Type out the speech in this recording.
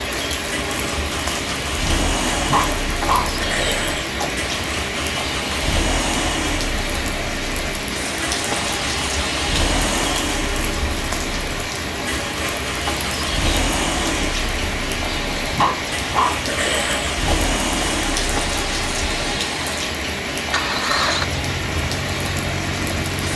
(no speech)